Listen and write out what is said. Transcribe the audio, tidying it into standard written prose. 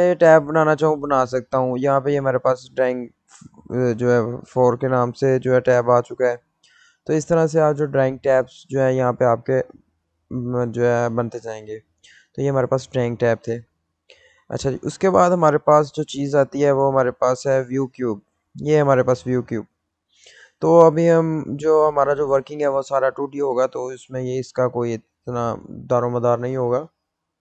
Tab बनाना चाहूँ बना सकता हूँ। यहाँ पे ये हमारे पास ड्राइंग जो है 4 के नाम से जो है टैब आ चुका है। तो इस तरह से आप जो ड्राइंग टैब्स जो है यहाँ पे आपके जो है बनते जाएंगे। तो ये हमारे पास ड्राइंग टैब थे। अच्छा जी, उसके बाद हमारे पास जो चीज़ आती है वो हमारे पास है व्यू क्यूब। ये हमारे पास व्यू क्यूब। तो अभी हम जो हमारा जो वर्किंग है वो सारा 2D होगा, तो इसमें ये इसका कोई इतना दारोमदार नहीं होगा।